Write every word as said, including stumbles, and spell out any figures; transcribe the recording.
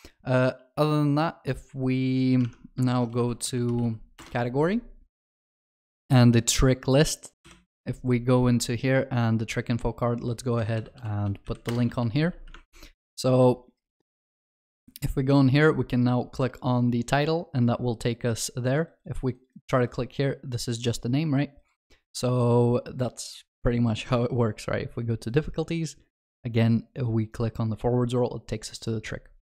Uh, other than that, if we now go to category and the trick list, if we go into here and the trick info card, let's go ahead and put the link on here. So if we go in here, we can now click on the title and that will take us there. If we try to click here, this is just the name, right? So that's pretty much how it works, right? If we go to difficulties, again, if we click on the forwards roll, it takes us to the trick.